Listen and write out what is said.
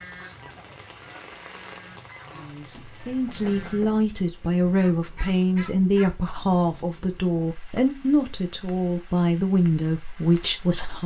Faintly lighted by a row of panes in the upper half of the door, and not at all by the window, which was